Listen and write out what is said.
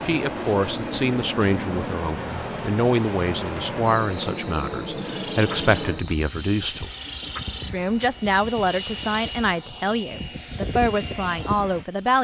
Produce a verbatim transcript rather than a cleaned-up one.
She, of course, had seen the stranger with her uncle, and knowing the ways of the squire in such matters, had expected to be introduced to him. Room just now with a letter to sign, and I tell you, the fur was flying all over the balcony.